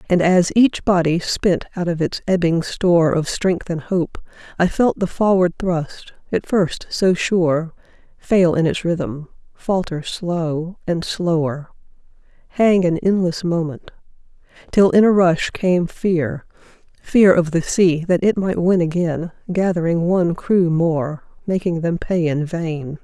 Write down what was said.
And as each body spent out of its ebbing store of strength and hope, I felt the forward thrust, at first so sure, fail in its rhythm, falter slow and slower, hang an endless moment, till in a rush came fear of the sea that it might win again, gathering one crew more, making them pay in vain.